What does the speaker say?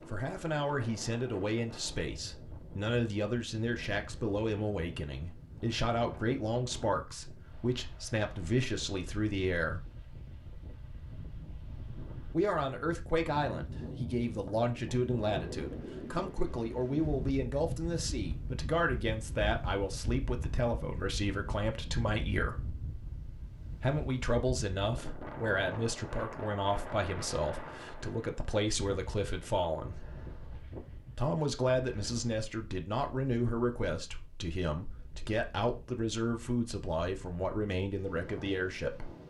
For half an hour he sent it away into space, none of the others in their shacks below him awakening. It shot out great long sparks, which snapped viciously through the air. "We are on Earthquake Island," he gave the longitude and latitude. "Come quickly or we will be engulfed in the sea, but to guard against that I will sleep with the telephone receiver clamped to my ear." "Haven't we troubles enough?" Whereat Mr. Parker went off by himself to look at the place where the cliff had fallen. Tom was glad that Mrs. Nestor did not renew her request to him to get out the reserve food supply from what remained in the wreck of the airship.